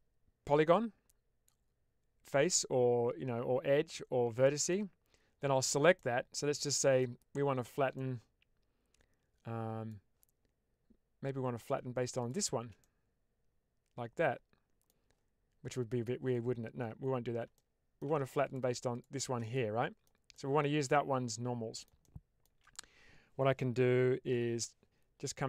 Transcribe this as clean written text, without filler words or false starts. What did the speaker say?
polygon face, or or edge or vertice, then I'll select that. So let's just say we want to flatten, maybe we want to flatten based on this one, like that, which would be a bit weird, wouldn't it? No, we won't do that. We want to flatten based on this one here, right? So we want to use that one's normals. What I can do is just come